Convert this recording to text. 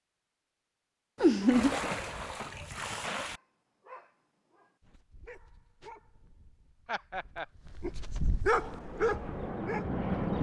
(no speech)